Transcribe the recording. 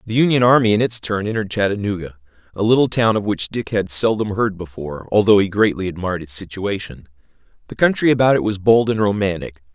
The Union Army in its turn entered Chattanooga, a little town of which Dick had seldom heard before, although he greatly admired its situation. The country about it was bold and romantic,